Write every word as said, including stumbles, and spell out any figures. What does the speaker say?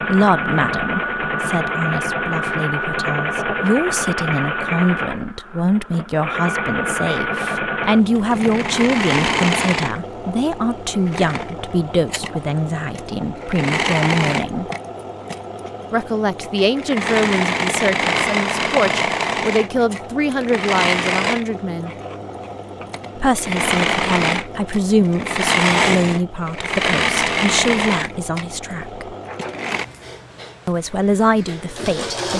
Lord, madam, said honest, bluff Lady Portarles, your sitting in a convent won't make your husband safe. And you have your children to consider. They are too young to be dosed with anxiety and premature mourning. Recollect the ancient Romans of the circus and the scorch, where they killed three hundred lions and a hundred men. Percy has sailed for Calais, I presume for some lonely part of the coast, and Chauvelin is on his track. Know as well as I do the fate